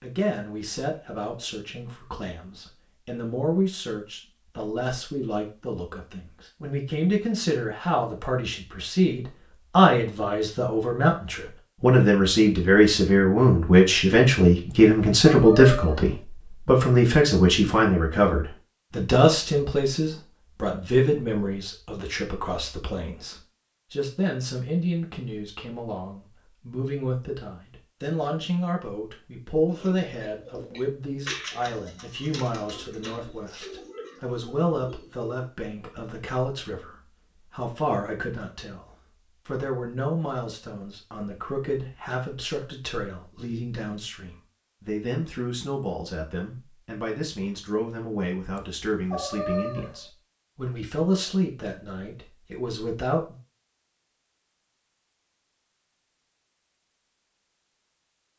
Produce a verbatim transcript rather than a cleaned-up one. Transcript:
Again we set about searching for clams, and the more we searched the less we liked the look of things. When we came to consider how the party should proceed, I advised the over mountain trip. One of them received a very severe wound, which eventually gave him considerable difficulty, but from the effects of which he finally recovered. The dust in places brought vivid memories of the trip across the plains. Just then some Indian canoes came along, moving with the tide. Then launching our boat, we pulled for the head of Whidbey's Island, a few miles to the northwest. I was well up the left bank of the Cowlitz River. How far I could not tell, for there were no milestones on the crooked, half-obstructed trail leading downstream. They then threw snowballs at them, and by this means drove them away without disturbing the sleeping Indians. When we fell asleep that night, it was without